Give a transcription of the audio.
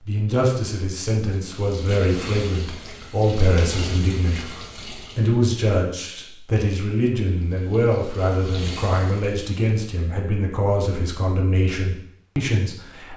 The injustice of his sentence was very flagrant. All Paris was indignant, and it was judged that his religion and wealth, rather than the crime alleged against him, had been the cause of his condemnation.